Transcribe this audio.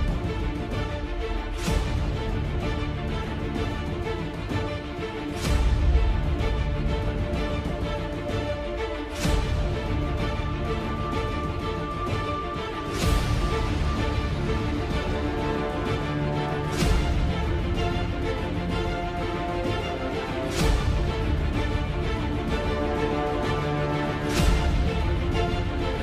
(no speech)